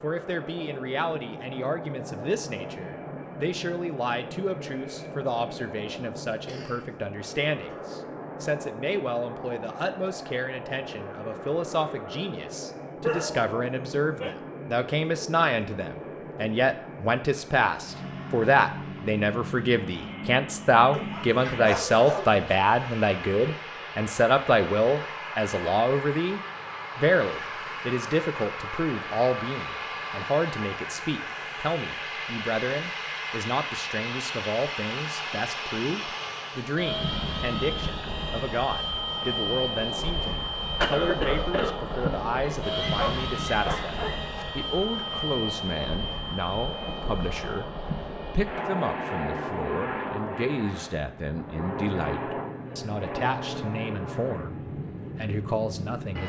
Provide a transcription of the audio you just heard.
For if there be in reality any arguments of this nature, they surely lie too abstruse for the observation of such imperfect understandings, since it may well employ the utmost care and attention of a philosophic genius to discover and observe them. Thou camest nigh unto them, and yet wentest past, for that they never forgive thee. Canst thou give unto thyself thy bad and thy good, and set up thy will as a law over thee? Verily, it is difficult to prove all being, and hard to make it speak. Tell me, ye brethren, is not the strangest of all things best proved? The dream and diction of a god did the world then seem to me, colored vapors before the eyes of a divinely dissatisfied. The old clothes man, now a publisher, picked them up from the floor and gazed at them in delight. It's not attached to name and form, and who calls nothing